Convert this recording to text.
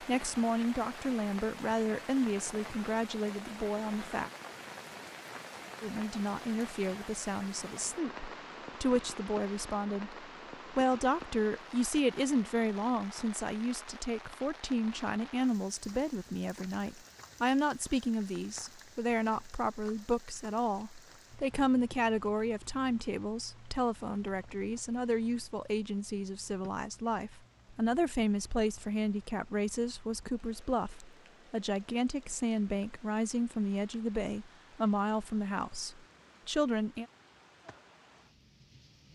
Next morning, Dr. Lambert rather enviously congratulated the boy on the fact that he did not interfere with the soundness of his sleep, to which the boy responded, "Well, Doctor, you see it isn't very long since I used to take 14 china animals to bed with me every night. I am not speaking of these, for they are not properly books at all. They come in the category of timetables, telephone directories, and other useful agencies of civilized life." Another famous place for handicap races was Cooper's Bluff, a gigantic sandbank rising from the edge of the bay, a mile from the house. Children